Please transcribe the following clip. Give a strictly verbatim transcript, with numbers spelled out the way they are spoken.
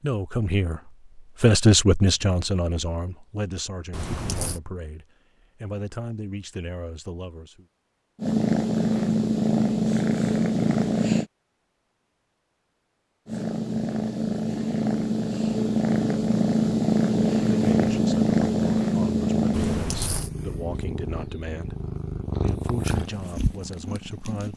No, come here. Festus, with Miss Johnson on his arm, led the sergeant along the parade, and by the time they reached the Narrows, the lovers who... the walking did not demand. The unfortunate John was as much surprised